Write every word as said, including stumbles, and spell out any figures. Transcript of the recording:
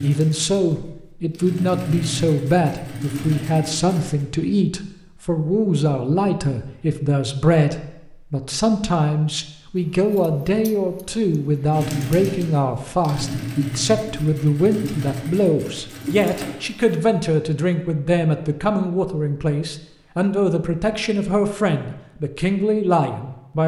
Even so, it would not be so bad if we had something to eat, for woes are lighter if there's bread. But sometimes we go a day or two without breaking our fast, except with the wind that blows. Yet she could venture to drink with them at the common watering place, under the protection of her friend, the kingly lion.